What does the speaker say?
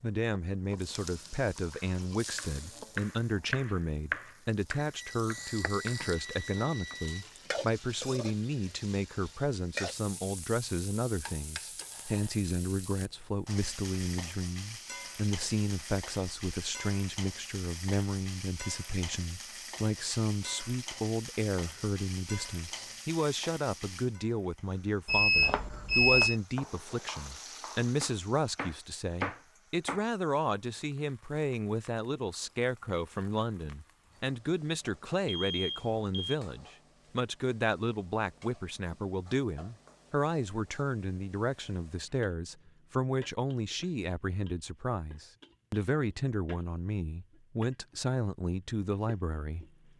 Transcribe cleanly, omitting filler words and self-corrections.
Madame had made a sort of pet of Anne Wickstead, an under-chambermaid, and attached her to her interest economically by persuading me to make her presents of some old dresses and other things. Fancies and regrets float mistily in the dream, and the scene affects us with a strange mixture of memory and anticipation, like some sweet old air heard in the distance. He was shut up a good deal with my dear father, who was in deep affliction, and Mrs. Rusk used to say, "It's rather odd to see him praying with that little scarecrow from London, and good Mr. Clay ready at call in the village. Much good that little black whippersnapper will do him." Her eyes were turned in the direction of the stairs, from which only she apprehended surprise, and a very tender one on me, went silently to the library.